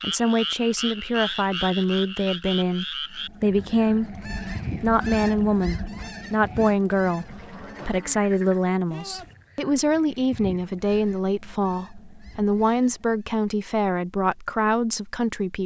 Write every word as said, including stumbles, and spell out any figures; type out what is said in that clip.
in some way chastened and purified by the mood they had been in. They became not man and woman, not boy and girl, but excited little animals. It was early evening of a day in the late fall, and the Winesburg County Fair had brought crowds of country people